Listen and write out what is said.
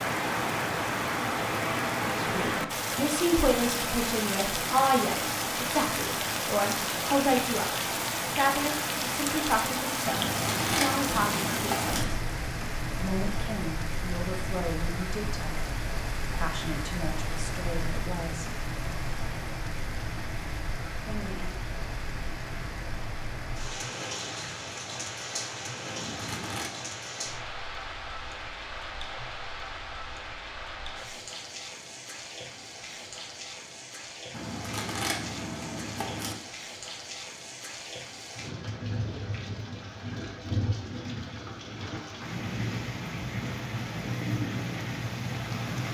Missing points to pushing with yes, exactly, or how I do up. Rather, simply practice with stones, not talking to people. Moment came, the overflow when he did tell her, passionate too much of the story that it was.